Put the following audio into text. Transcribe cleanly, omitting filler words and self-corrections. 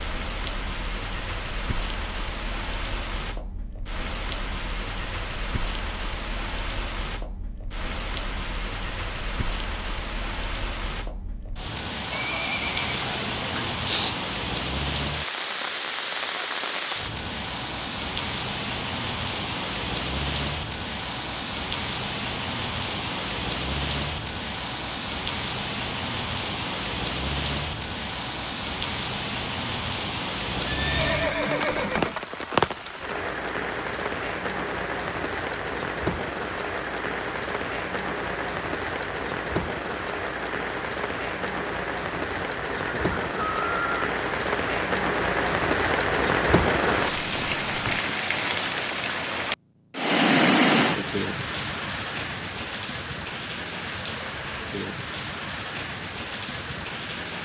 Okay.